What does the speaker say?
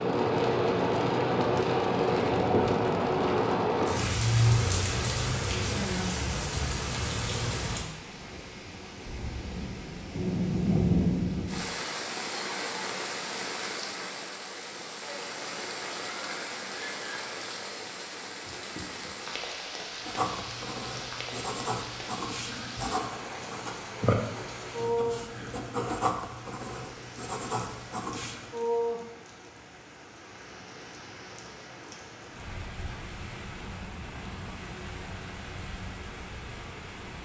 (no speech)